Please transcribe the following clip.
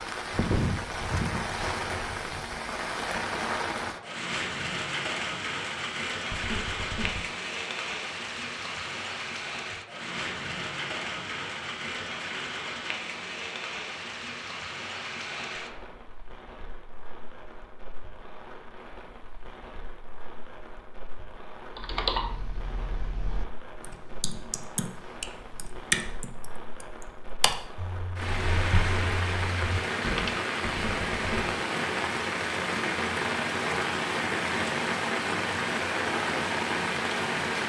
(no speech)